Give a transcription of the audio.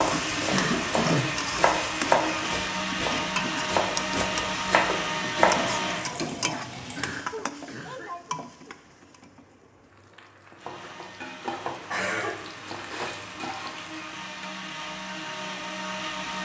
(no speech)